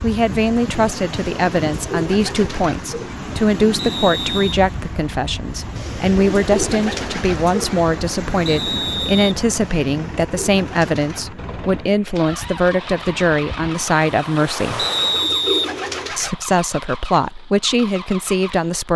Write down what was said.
We had vainly trusted to the evidence on these 2 points to induce the court to reject the confessions, and we were destined to be once more disappointed in anticipating that the same evidence would influence the verdict of the jury on the side of Mercy. Success of her plot, which she had conceived on the spur